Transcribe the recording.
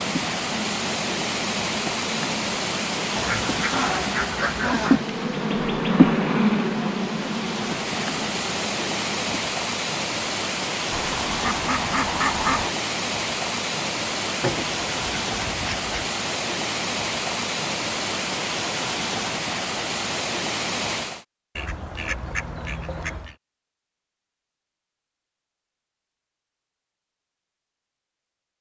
(no speech)